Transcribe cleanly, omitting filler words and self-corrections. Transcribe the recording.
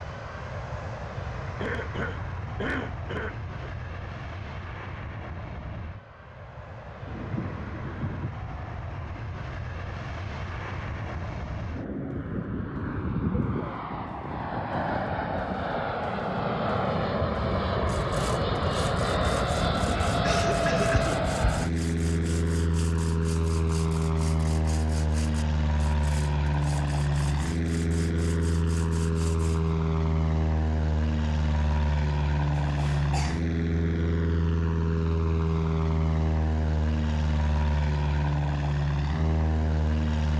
(no speech)